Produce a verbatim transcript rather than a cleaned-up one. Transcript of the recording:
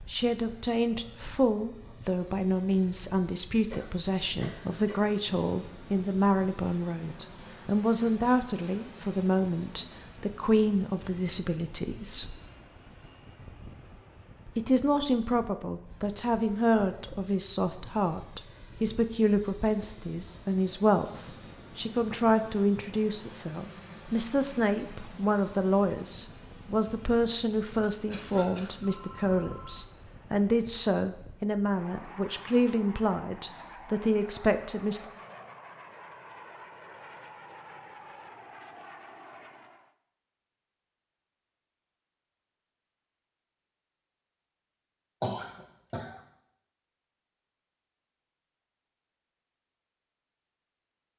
She had obtained full, though by no means undisputed possession of the great hall in the Marylebone Road, and was undoubtedly for the moment the queen of the Disabilities. It is not improbable that, having heard of his soft heart, his peculiar propensities, and his wealth, she contrived to introduce herself. Mister Snape, one of the lawyers, was the person who first informed Mister Coelebs, and did so in a manner which clearly implied that he expected Mister